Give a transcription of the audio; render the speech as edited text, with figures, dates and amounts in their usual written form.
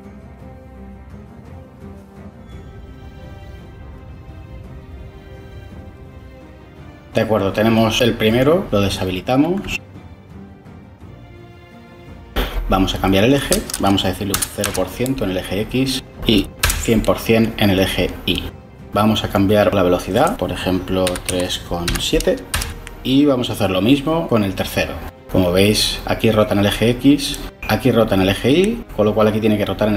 De acuerdo, tenemos el primero, lo deshabilitamos. Vamos a cambiar el eje, vamos a decirle un 0% en el eje X y 100% en el eje Y. Vamos a cambiar la velocidad, por ejemplo 3,7, y vamos a hacer lo mismo con el tercero. Como veis, aquí rota en el eje X, aquí rota en el eje Y, con lo cual aquí tiene que rotar en